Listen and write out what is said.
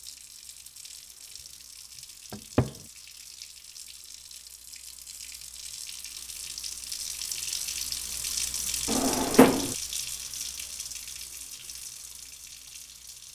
(no speech)